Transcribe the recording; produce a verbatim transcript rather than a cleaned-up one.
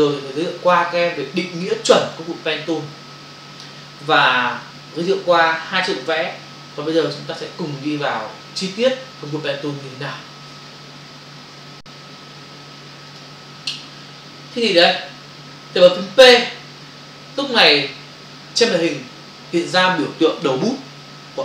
Rồi giới thiệu qua các em về định nghĩa chuẩn công cụ pen tool và giới thiệu qua hai chiếc vẽ. Và bây giờ chúng ta sẽ cùng đi vào chi tiết công cụ pen tool như thế nào. Thế thì đấy, để bấm phím P, lúc này trên màn hình hiện ra biểu tượng đầu bút của